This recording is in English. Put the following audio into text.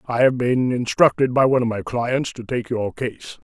I have been instructed by one of my clients to take your case.